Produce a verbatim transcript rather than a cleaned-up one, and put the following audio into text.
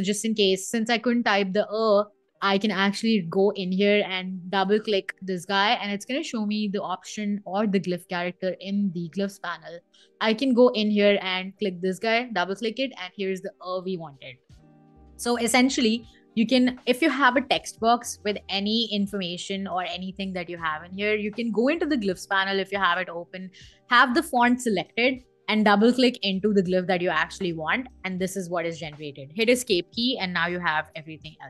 Just in case, since I couldn't type the uh, I can actually go in here and double click this guy and it's going to show me the option or the glyph character in the glyphs panel. I can go in here and click this guy, double click it, and here's the uh we wanted. So essentially, you can, if you have a text box with any information or anything that you have in here, you can go into the glyphs panel if you have it open, have the font selected, and double click into the glyph that you actually want. And this is what is generated. Hit escape key and now you have everything else.